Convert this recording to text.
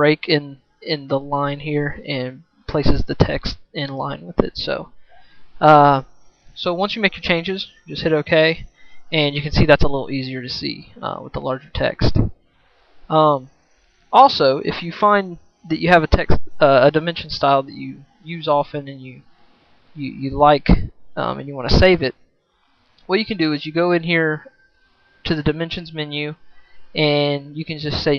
break in the line here and places the text in line with it. So once you make your changes, just hit OK, and you can see that's a little easier to see with the larger text. Also, if you find that you have a dimension style that you use often and you like and you want to save it, what you can do is you go in here to the dimensions menu and you can just say